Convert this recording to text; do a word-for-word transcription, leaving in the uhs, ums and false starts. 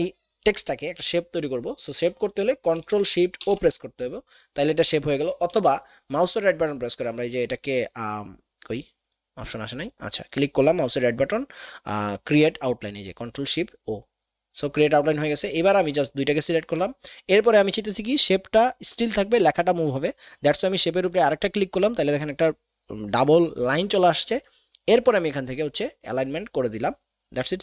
টেক্সটটাকে একটা শেপ তৈরি করব সো শেপ করতে হলে কন্ট্রোল শিফট ও প্রেস করতে হবে তাহলে এটা শেপ হয়ে গেল অথবা মাউসের রাইট বাটন প্রেস করে আমরা এই যে এটাকে কই অপশন আসে নাই আচ্ছা ক্লিক করলাম মাউসের রাইট বাটন ক্রিয়েট আউটলাইন এই যে কন্ট্রোল শিফট ও সো ক্রিয়েট আউটলাইন হয়ে গেছে এবার আমি জাস্ট দুইটাকে সিলেক্ট করলাম এরপরে আমি চাইতেছি কি শেপটা স্টিল থাকবে লেখাটা মুভ হবে দ্যাটস আমি শেপের উপরে আরেকটা ক্লিক করলাম তাহলে দেখেন একটা ডাবল লাইন চলে আসছে এরপর আমি এখান থেকে হচ্ছে অ্যালাইনমেন্ট করে দিলাম দ্যাটস ইট